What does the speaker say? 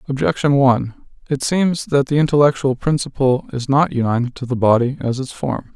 Objection 1. It seems that the intellectual principle is not united to the body as its form.